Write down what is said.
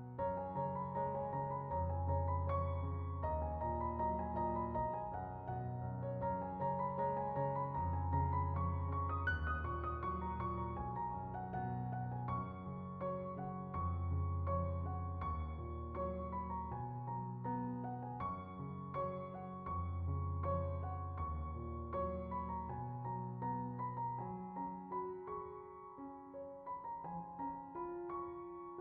(no speech)